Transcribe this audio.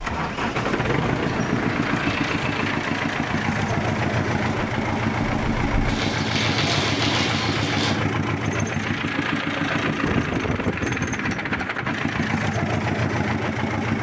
(no speech)